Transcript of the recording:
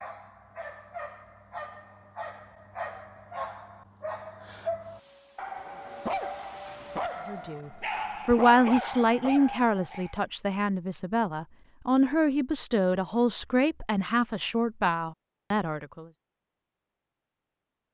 For while he slightly and carelessly touched the hand of Isabella, on her he bestowed a whole scrape and half a short bow. That article